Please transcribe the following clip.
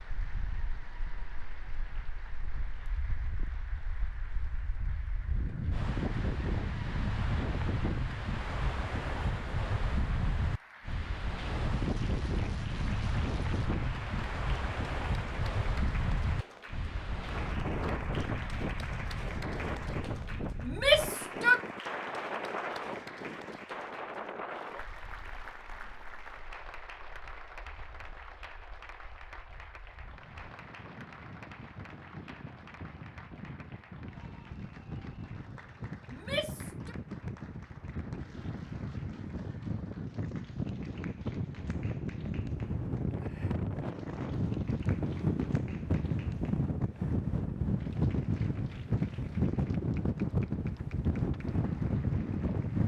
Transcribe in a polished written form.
(no speech)